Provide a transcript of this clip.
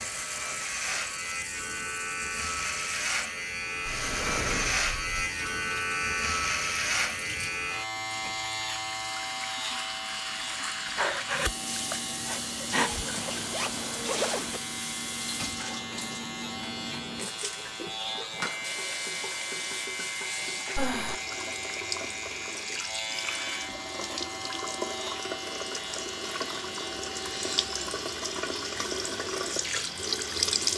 (no speech)